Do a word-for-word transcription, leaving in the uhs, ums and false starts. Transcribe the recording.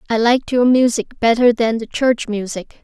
I liked your music better than the church music.